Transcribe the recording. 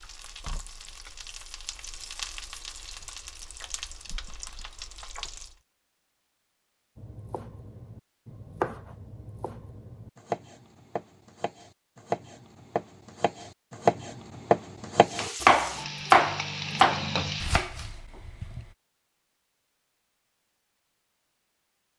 (no speech)